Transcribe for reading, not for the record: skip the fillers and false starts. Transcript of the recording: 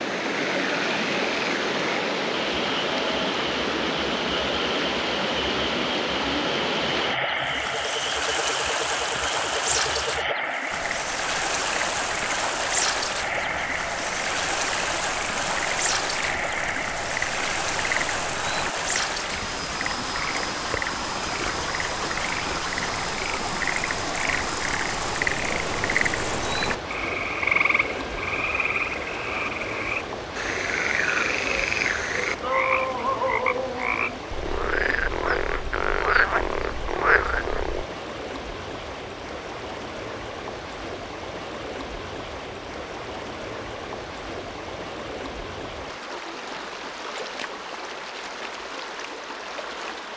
(no speech)